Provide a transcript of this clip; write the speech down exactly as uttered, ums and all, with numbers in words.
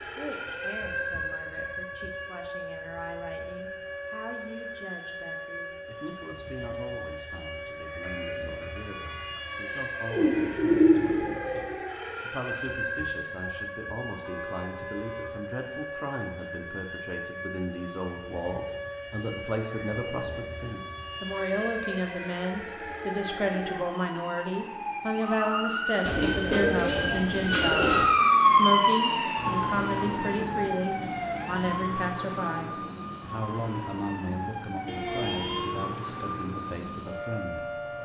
"Take care," said Margaret, her cheek flushing and her eye lightening, "how you judge Bessy." If Nicholas be not always found to be blameless or agreeable, he is not always intended to appear so. If I were superstitious, I should be almost inclined to believe that some dreadful crime had been perpetrated within these old walls, and that the place had never prospered since. The more ill-looking of the men, the discreditable minority, hung about on the steps of the beer-houses and gin-shops, smoking and commenting pretty freely on every passer-by. How long a man may look among the crowd without discovering the face of a friend.